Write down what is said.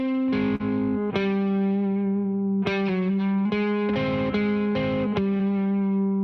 (no speech)